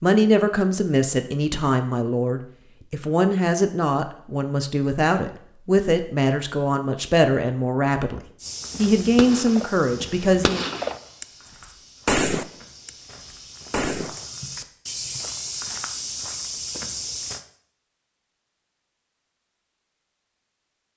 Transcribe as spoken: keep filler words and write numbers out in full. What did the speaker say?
Money never comes amiss at any time, my lord. If one has it not, one must do without it. With it, matters go on much better and more rapidly." He had gained some courage, because he